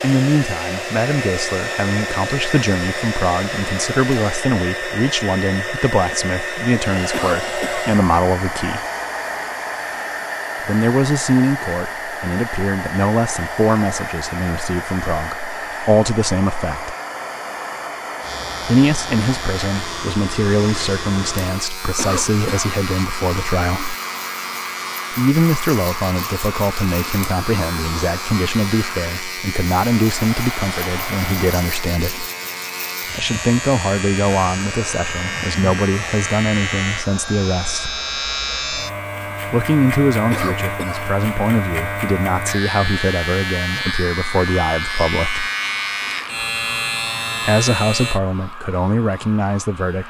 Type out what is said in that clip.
In the meantime, Madame Goesler, having accomplished the journey from Prague in considerably less than a week, reached London with the blacksmith, the attorney's clerk, and the model of the key. Then there was a scene in court, and it appeared that no less than 4 messages had been received from Prague, all to the same effect. Phineas, in his prison, was materially circumstanced precisely as he had been before the trial. Even Mr. Lowe found it difficult to make him comprehend the exact condition of the affair, and could not induce him to be comforted when he did understand it. I should think they'll hardly go on with the session, as nobody has done anything since the arrest. Looking into his own future from his present point of view, he did not see how he could ever again appear before the eye of the public. As the House of Parliament could only recognize the verdict